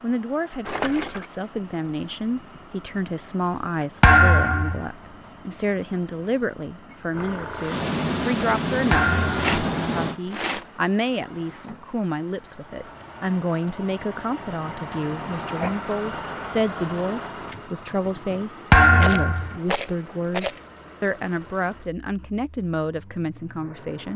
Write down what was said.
When the dwarf had finished his self-examination, he turned his small eyes full on Gluck, and stared at him deliberately for a minute or two. 3 drops are enough, thought he. I may, at least, cool my lips with it. I'm going to make a confidant of you, Mr. Wingfold, said the dwarf, with troubled face, almost whispered words. Rather an abrupt and unconnected mode of commencing conversation.